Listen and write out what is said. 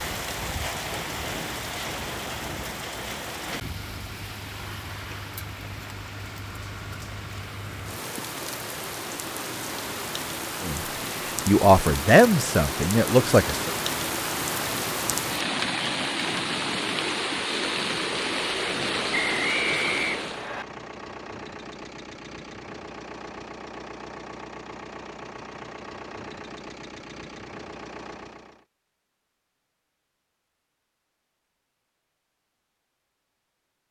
You offer them something that looks like a...